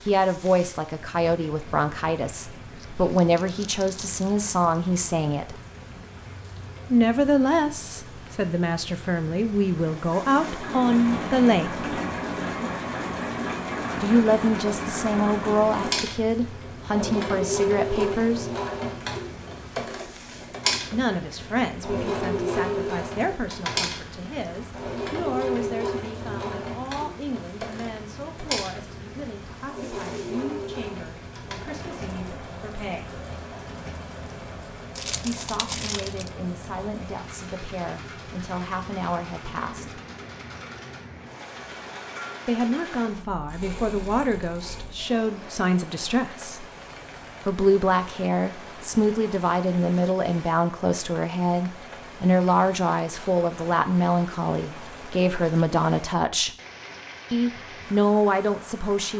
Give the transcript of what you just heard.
He had a voice like a coyote with bronchitis, but whenever he chose to sing his song, he sang it. "Nevertheless," said the master firmly, "we will go out on the lake." "Do you love me just the same, old girl?" asked the kid, hunting for his cigarette papers. None of his friends would consent to sacrifice their personal comfort to his, nor was there to be found in all England a man so poor as to be willing to occupy a huge chamber on Christmas Eve for pay. He stopped and waited in the silent depths of the pear until half an hour had passed. They had not gone far before the water ghost showed signs of distress. Her blue-black hair, smoothly divided in the middle and bound close to her head, and her large eyes full of the Latin melancholy, gave her the Madonna touch. "No, I don't suppose she